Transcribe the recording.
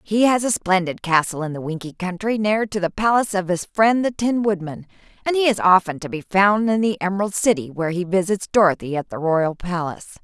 He has a splendid castle in the Winkie Country near to the palace of his friend the Tin Woodman, and he is often to be found in the Emerald City, where he visits Dorothy at the royal palace.